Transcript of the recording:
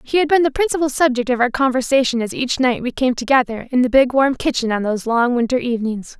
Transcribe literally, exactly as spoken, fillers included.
He had been the principal subject of our conversation as each night we came together in the big warm kitchen on those long winter evenings.